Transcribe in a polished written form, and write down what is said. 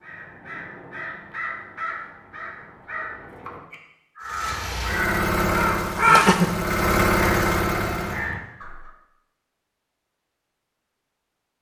(no speech)